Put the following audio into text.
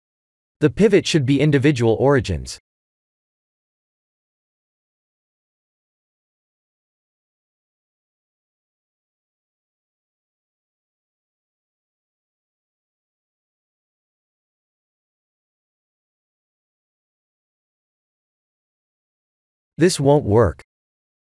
The pivot should be individual origins. This won't work.